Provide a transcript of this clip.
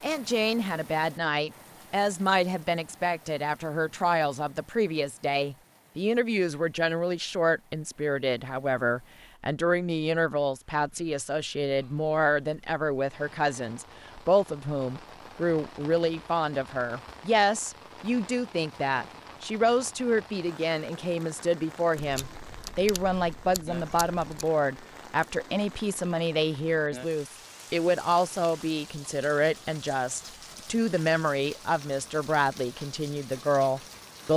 Aunt Jane had a bad night, as might have been expected after her trials of the previous day. The interviews were generally short and spirited, however, and during the intervals, Patsy associated more than ever with her cousins, both of whom grew really fond of her. "Yes, you do think that." She rose to her feet again and came and stood before him. "They run like bugs on the bottom of a board after any piece of money they hear is loose." It would also be considerate and just to the memory of Mr. Bradley, continued the girl,